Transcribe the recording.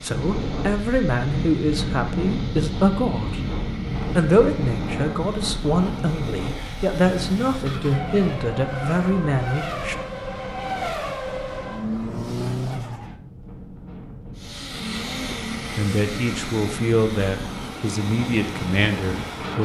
So, every man who is happy is a god. And though in nature God is one only, yet there is nothing to hinder that very many should. And that each will feel that his immediate commander